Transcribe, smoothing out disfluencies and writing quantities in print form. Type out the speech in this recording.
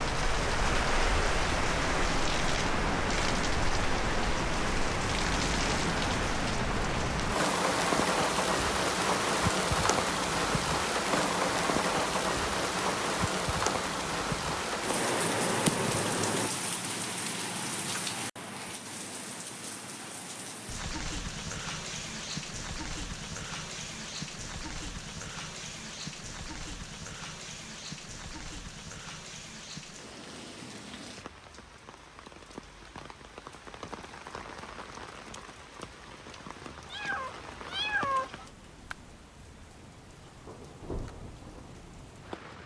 (no speech)